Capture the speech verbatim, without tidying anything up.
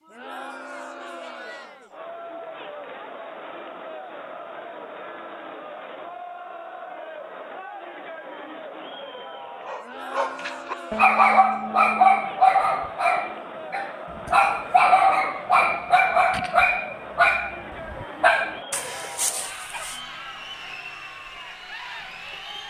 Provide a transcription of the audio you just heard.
(no speech)